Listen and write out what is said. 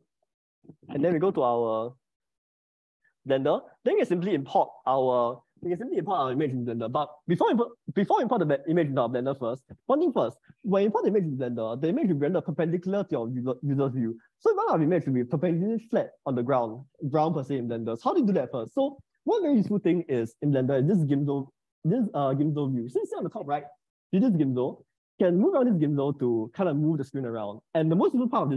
And then we go to our Blender. Then we can simply import our image in Blender. But before import the image into our Blender first, one thing first, when you import the image in Blender, the image will render perpendicular to your user's view. So we want our image to be perpendicularly flat on the ground per se in Blender. So how do you do that first? So one very useful thing is in Blender is this Gimzo view. So you see on the top right, this Gimzo can move around this Gimzo to kind of move the screen around. And the most useful part of this